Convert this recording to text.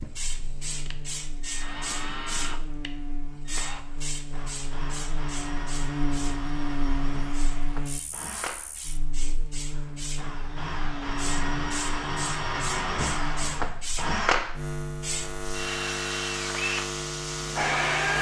(no speech)